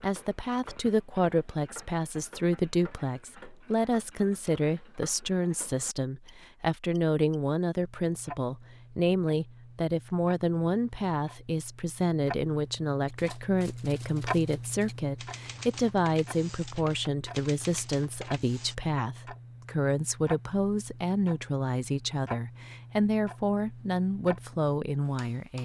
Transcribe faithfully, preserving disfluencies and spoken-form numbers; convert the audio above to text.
As the path to the quadruplex passes through the duplex, let us consider the Stearns system, after noting one other principle, namely, that if more than one path is presented in which an electric current may complete its circuit, it divides in proportion to the resistance of each path. Currents would oppose and neutralize each other, and therefore none would flow in wire A.